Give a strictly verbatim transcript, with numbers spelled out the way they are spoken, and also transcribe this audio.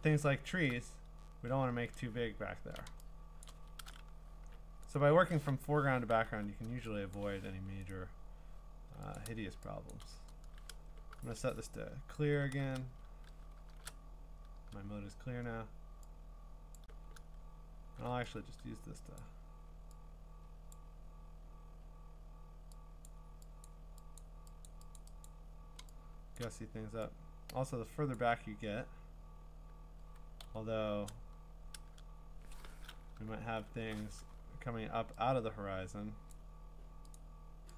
things like trees, we don't want to make too big back there. So by working from foreground to background, you can usually avoid any major uh, hideous problems. I'm going to set this to clear again. My mode is clear now. And I'll actually just use this to gussy things up. Also, the further back you get, although we might have things coming up out of the horizon,